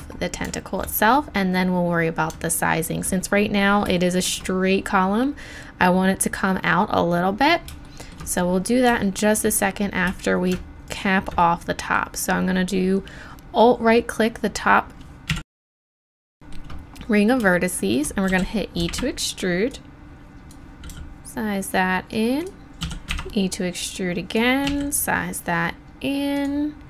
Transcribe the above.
the tentacle itself, and then we'll worry about the sizing. Since right now it is a straight column, I want it to come out a little bit. So we'll do that in just a second after we cap off the top. So I'm gonna do Alt right click the top ring of vertices, and we're gonna hit E to extrude. Size that in, E to extrude again, size that in,